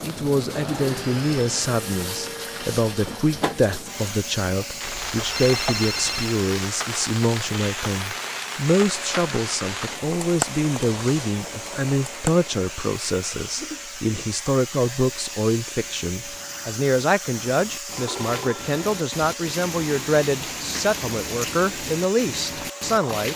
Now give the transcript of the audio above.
It was evidently mere sadness about the quick death of the child which gave to the experience its emotional tone. Most troublesome had always been the reading of any torture processes in historical books or in fiction. As near as I can judge, Miss Margaret Kendall does not resemble your dreaded settlement worker in the least. Sunlight